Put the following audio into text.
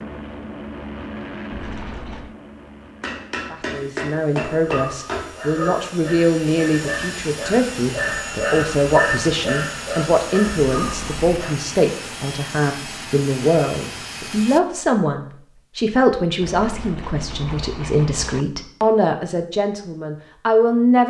Battle is now in progress. Will not reveal merely the future of Turkey, but also what position and what influence the Balkan states are to have in the world. Love someone? She felt when she was asking the question that it was indiscreet. Honour as a gentleman. I will never